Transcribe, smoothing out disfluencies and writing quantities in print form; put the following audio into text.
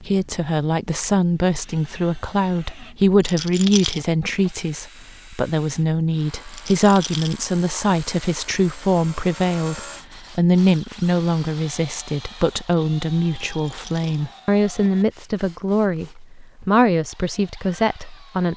appeared to her like the sun bursting through a cloud. He would have renewed his entreaties, but there was no need. His arguments and the sight of his true form prevailed, and the nymph no longer resisted, but owned a mutual flame. Marius in the midst of a glory. Marius perceived Cosette on an